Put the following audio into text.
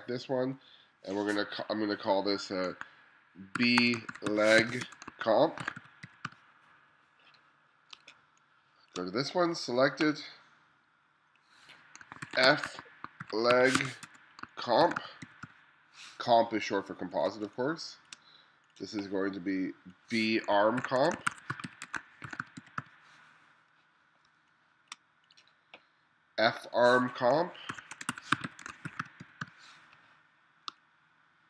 this one, and I'm gonna call this a B leg comp. Go to this one, select it, F leg comp. Comp is short for composite, of course. This is going to be B arm comp. F arm comp.